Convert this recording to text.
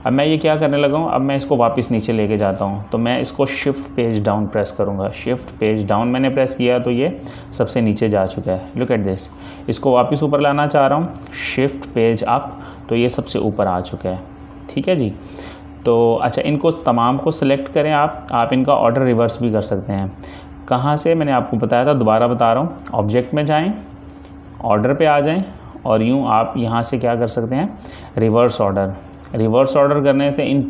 अब मैं ये क्या करने लगा हूँ, अब मैं इसको वापस नीचे लेके जाता हूँ। तो मैं इसको शिफ्ट पेज डाउन प्रेस करूँगा। शिफ्ट पेज डाउन मैंने प्रेस किया तो ये सबसे नीचे जा चुका है। Look at this. इसको वापस ऊपर लाना चाह रहा हूँ, शिफ्ट पेज अप, तो ये सबसे ऊपर आ चुका है। ठीक है जी। तो अच्छा, इनको तमाम को सिलेक्ट करें आप इनका ऑर्डर रिवर्स भी कर सकते हैं। कहाँ से मैंने आपको बताया था, दोबारा बता रहा हूँ। ऑब्जेक्ट में जाएं, ऑर्डर पे आ जाएं और यूँ आप यहाँ से क्या कर सकते हैं, रिवर्स ऑर्डर। रिवर्स ऑर्डर करने से इन